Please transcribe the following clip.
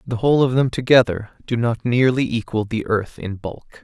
The whole of them together do not nearly equal the earth in bulk.